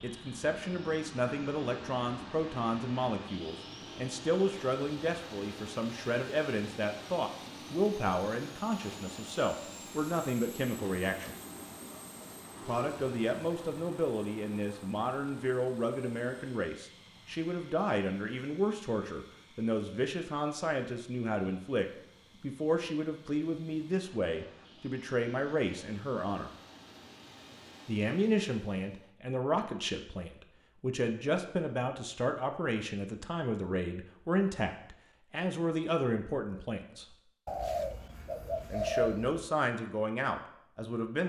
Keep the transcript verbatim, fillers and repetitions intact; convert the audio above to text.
Its conception embraced nothing but electrons, protons, and molecules, and still was struggling desperately for some shred of evidence that thought, willpower, and consciousness of self were nothing but chemical reactions. Product of the utmost of nobility in this modern, virile, rugged American race, she would have died under even worse torture than those vicious Han scientists knew how to inflict, before she would have pleaded with me this way to betray my race and her honor. The ammunition plant and the rocket ship plant, which had just been about to start operation at the time of the raid, were intact, as were the other important plants, and showed no signs of going out, as would have been